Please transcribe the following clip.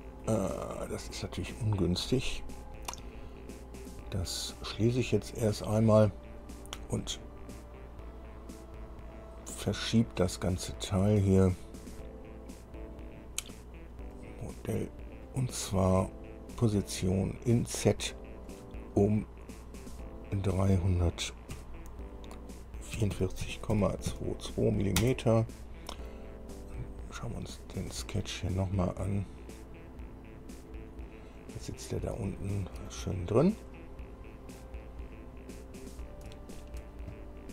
Das ist natürlich ungünstig. Das schließe ich jetzt erst einmal und verschiebe das ganze Teil hier. Modell, und zwar Position in Z um 344,22 mm. Schauen wir uns den Sketch hier nochmal an. Jetzt sitzt der da unten schön drin.